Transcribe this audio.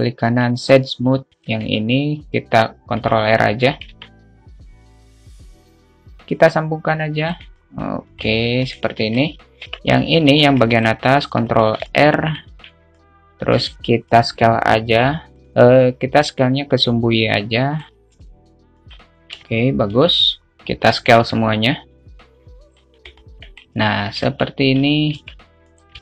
klik kanan Set Smooth. Yang ini kita Ctrl R aja. Kita sambungkan aja. Oke, seperti ini. Yang ini yang bagian atas Ctrl R. Terus kita scale aja. Kita scale-nya ke sumbu Y aja. Oke, bagus. Kita scale semuanya. Nah, seperti ini.